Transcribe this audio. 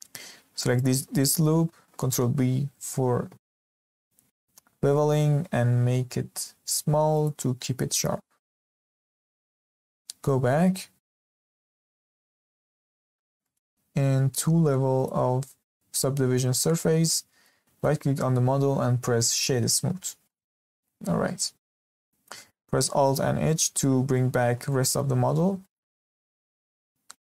select this loop, Control B for beveling, and make it small to keep it sharp. Go back, and to level of subdivision surface, right click on the model and press Shade Smooth. Alright. Press Alt and H to bring back rest of the model.